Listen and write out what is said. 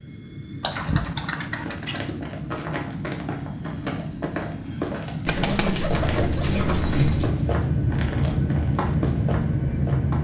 (no speech)